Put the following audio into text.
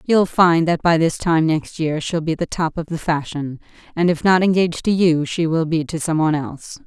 You'll find that by this time next year she'll be at the top of the fashion, and if not engaged to you, she will be to someone else.